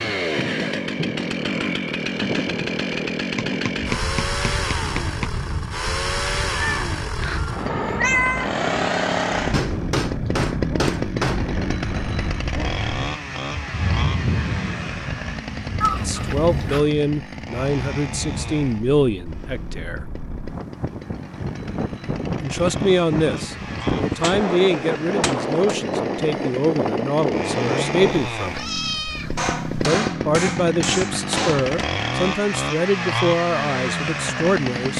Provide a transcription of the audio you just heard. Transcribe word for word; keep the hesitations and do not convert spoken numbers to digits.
twelve billion nine hundred sixteen million hectare. And trust me on this, for the time being, get rid of these notions of taking over the Nautilus or escaping from it. Though, guarded by the ship's spur, sometimes threaded before our eyes with extraordinary